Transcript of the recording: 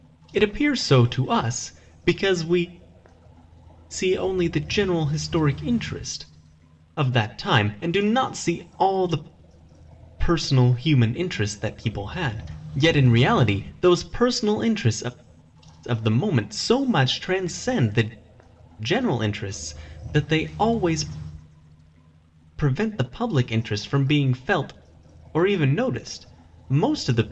It appears so to us because we see only the general historic interest of that time, and do not see all the personal human interests that people had. Yet in reality, those personal interests of the moment so much transcend the general interests that they always prevent the public interest from being felt or even noticed. Most of the